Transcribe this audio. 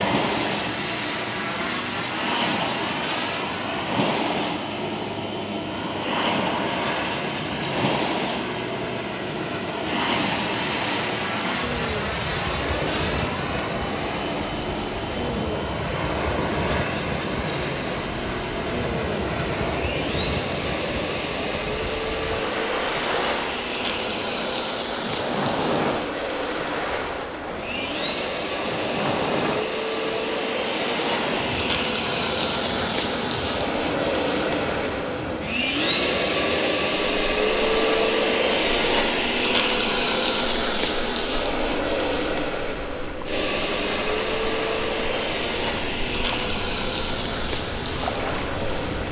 (no speech)